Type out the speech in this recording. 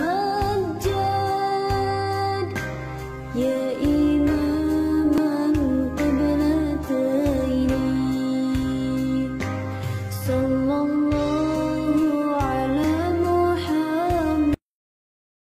(no speech)